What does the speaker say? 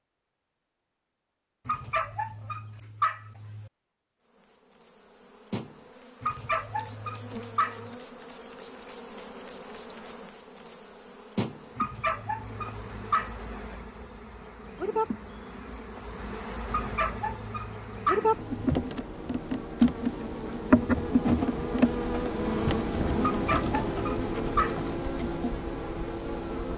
(no speech)